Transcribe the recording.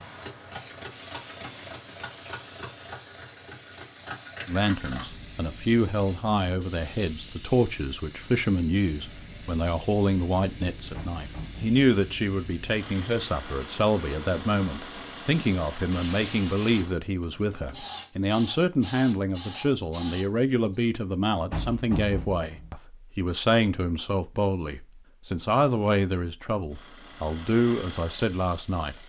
Lanterns, and a few held high over their heads the torches which fishermen use when they are hauling the white nets at night. He knew that she would be taking her supper at Sulby at that moment, thinking of him and making believe that he was with her. In the uncertain handling of the chisel and the irregular beat of the mallet something gave way. He was saying to himself boldly, "Since either way there is trouble, I'll do as I said last night.